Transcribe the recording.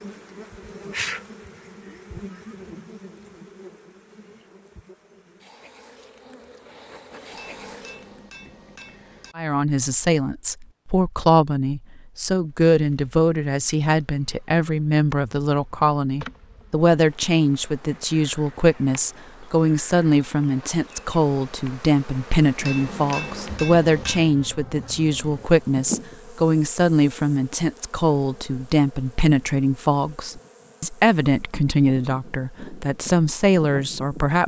Fire on his assailants. Poor Clawbonny, so good and devoted as he had been to every member of the little colony. The weather changed with its usual quickness, going suddenly from intense cold to damp and penetrating fogs. The weather changed with its usual quickness, going suddenly from intense cold to damp and penetrating fogs. "It's evident," continued the doctor, "that some sailors, or perhaps